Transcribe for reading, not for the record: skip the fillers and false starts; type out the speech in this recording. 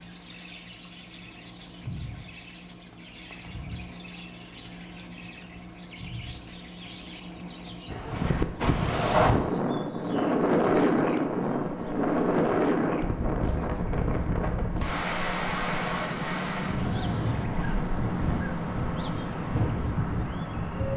(no speech)